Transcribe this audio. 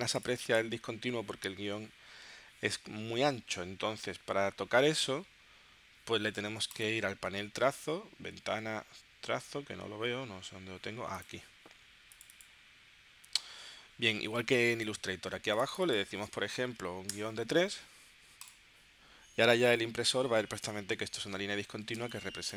se aprecia el discontinuo porque el guión es muy ancho. Entonces, para tocar eso, pues le tenemos que ir al panel trazo, ventana trazo, que no lo veo, no sé dónde lo tengo, aquí. Bien, igual que en Illustrator, aquí abajo le decimos, por ejemplo, un guión de 3, y ahora ya el impresor va a ver perfectamente que esto es una línea discontinua que representa